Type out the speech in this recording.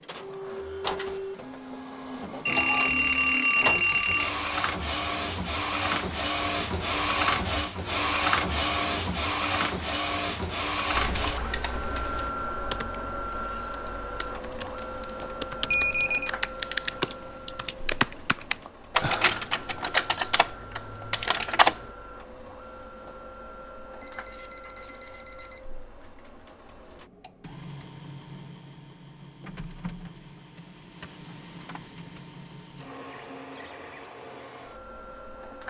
(no speech)